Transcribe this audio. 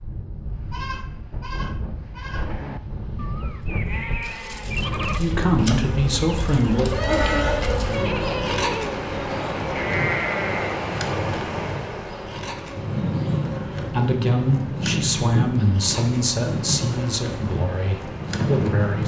You come to be so friendly. And again she swam in sunset seas of glory, the prairies